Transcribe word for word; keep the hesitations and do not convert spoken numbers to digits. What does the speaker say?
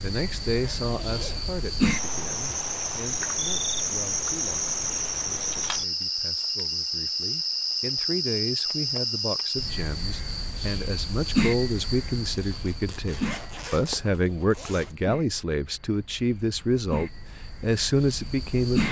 The next day saw us hard at work again, and not well too long at work, as this may be passed over briefly. In three days we had the box of gems, and as much gold as we considered we could take. Us having worked like galley slaves to achieve this result, as soon as it became apparent